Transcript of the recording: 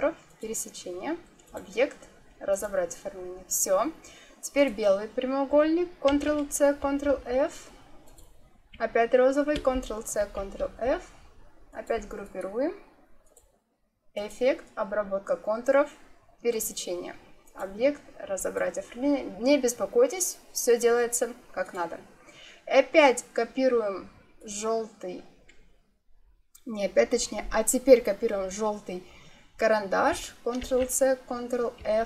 пересечение, объект, разобрать оформление. Все. Теперь белый прямоугольник, Ctrl-C, Ctrl-F. Опять розовый, Ctrl-C, Ctrl-F. Опять группируем. Эффект, обработка контуров, пересечение. Объект, разобрать оформление. Не беспокойтесь, все делается как надо. Опять копируем желтый, теперь копируем желтый карандаш, Ctrl-C, Ctrl-F.